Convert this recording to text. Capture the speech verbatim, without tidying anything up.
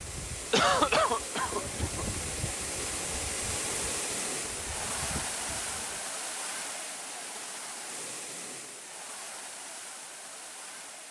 (no speech)